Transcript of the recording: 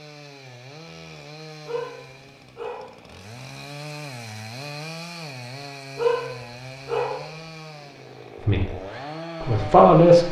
Come it fa adesso?